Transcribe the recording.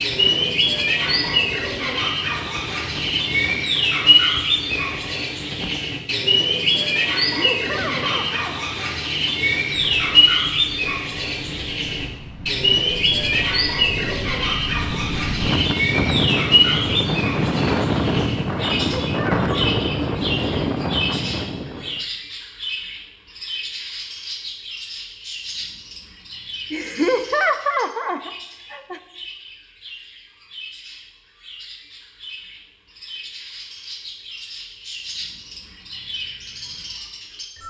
(no speech)